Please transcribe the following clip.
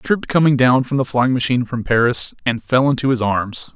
tripped coming down from the flying machine from Paris and fell into his arms.